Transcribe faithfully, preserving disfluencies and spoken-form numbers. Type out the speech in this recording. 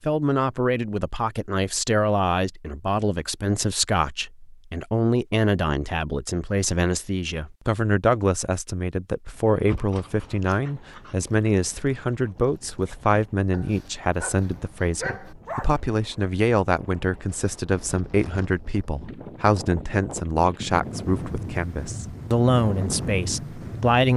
Feldman operated with a pocket knife sterilized in a bottle of expensive scotch, and only anodyne tablets in place of anesthesia. Governor Douglas estimated that before April of fifty-nine, as many as three hundred boats with five men in each had ascended the Fraser. The population of Yale that winter consisted of some eight hundred people, housed in tents and log shacks roofed with canvas. Alone in space, gliding